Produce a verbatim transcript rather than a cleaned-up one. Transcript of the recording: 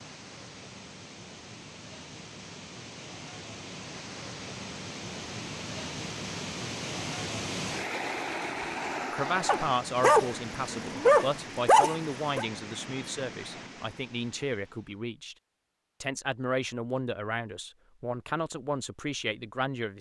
Crevassed parts are of course impassable, but by following the windings of the smooth surface, I think the interior could be reached. Tense admiration and wonder around us. One cannot at once appreciate the grandeur of